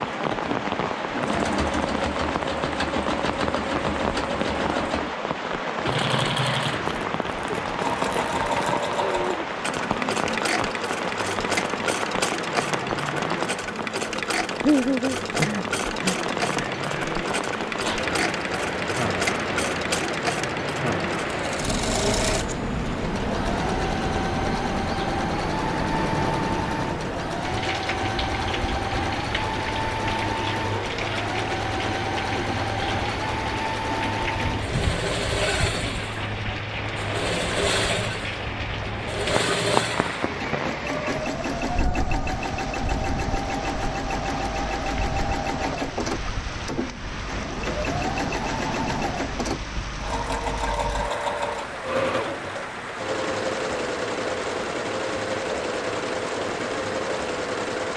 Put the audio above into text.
(no speech)